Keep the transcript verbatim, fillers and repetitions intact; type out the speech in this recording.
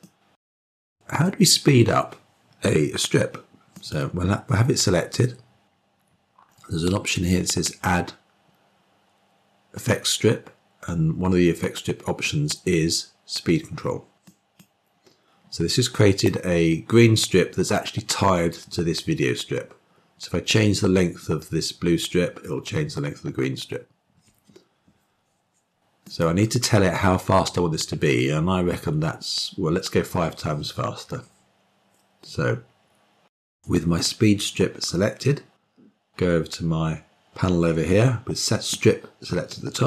How do we speed up a strip? So we'll have it selected. There's an option here that says add effect strip, and one of the effect strip options is speed control. So this has created a green strip that's actually tied to this video strip. So if I change the length of this blue strip, it will change the length of the green strip. So I need to tell it how fast I want this to be, and I reckon that's, well, let's go five times faster. So with my speed strip selected, go over to my panel over here with set strip selected at the top.